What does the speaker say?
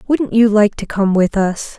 Wouldn't you like to come with us?